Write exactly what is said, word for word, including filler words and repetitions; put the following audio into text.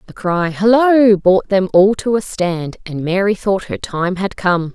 The cry, "Hello!" brought them all to a stand, and Mary thought her time had come.